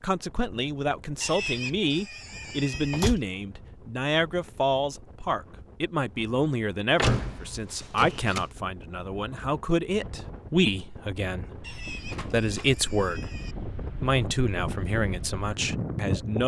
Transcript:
Consequently, without consulting me, it has been new named Niagara Falls Park. It might be lonelier than ever, for since I cannot find another one, how could it? We, again. That is its word. Mine too now from hearing it so much. Has no